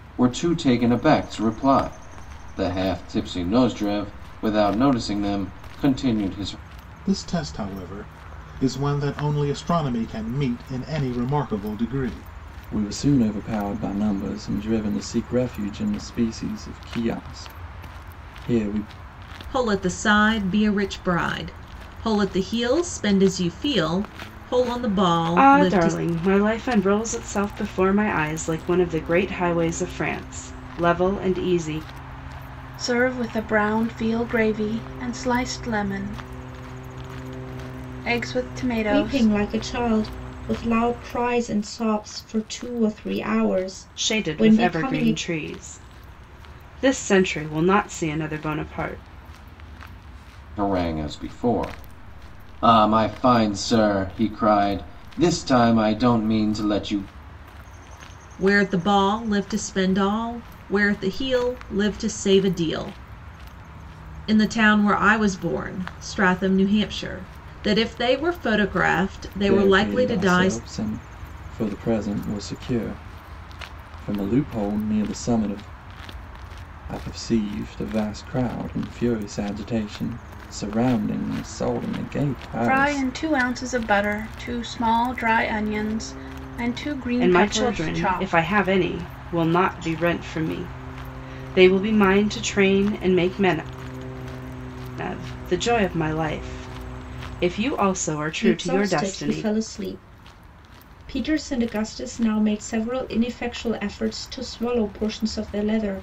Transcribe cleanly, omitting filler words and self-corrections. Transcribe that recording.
were too taken aback to reply. The half-tipsy Nozdrev, without noticing them, continued his... This test, however, is one that only astronomy can meet in any remarkable degree. We were soon overpowered by numbers and driven to seek refuge in the species of Chios. Here we... Hole at the side, be a rich bride. Hole at the heels, spend as you feel. Hole on the ball... Ah, darling, my life unrolls itself before my eyes like one of the great highways of France, level and easy. Serve with a brown veal gravy and sliced lemon. Eggs with tomatoes. Weeping like a child, with loud cries and sobs for 2 or 3 hours. Shaded with evergreen trees. This century will not see another Bonaparte. Harangue as before. Ah, my fine sir, he cried, this time I don't mean to let you... Where at the ball, live to spend all. Where at the heel, live to save a deal. In the town where I was born, Stratham, New Hampshire, that if they were photographed, they were likely to die... And for the present were secure. From a loophole near the summit of... I perceived a vast crowd in furious agitation, surrounding and assaulting a gay palace. Fry in 2 ounces of butter, 2 small dry onions, and 2 green peppers chopped. And my children, if I have any, will not be rent from me. They will be mine to train and make men of, the joy of my life. If you also are true to your destiny... He fell asleep. Peters and Augustus now made several ineffectual efforts to swallow portions of their leather,